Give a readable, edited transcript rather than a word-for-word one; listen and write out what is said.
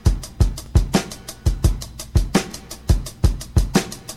(no speech)